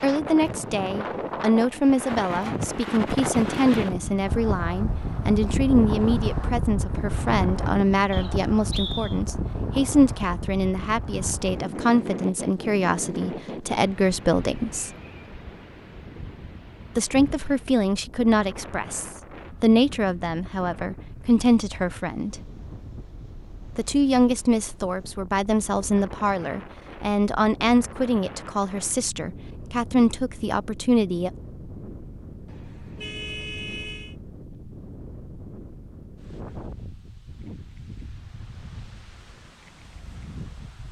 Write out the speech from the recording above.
Early the next day, a note from Isabella, speaking peace and tenderness in every line, and entreating the immediate presence of her friend on a matter of the utmost importance, hastened Catherine in the happiest state of confidence and curiosity to Edgar's buildings. The strength of her feelings she could not express. The nature of them, however, contented her friend. The two youngest Miss Thorpes were by themselves in the parlor, and on Anne's quitting it to call her sister, Catherine took the opportunity